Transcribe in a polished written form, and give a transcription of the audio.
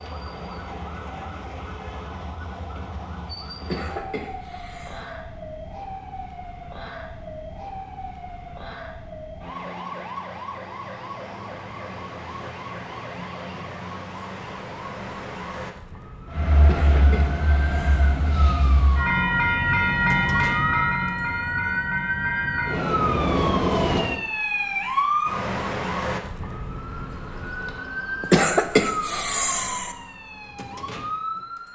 (no speech)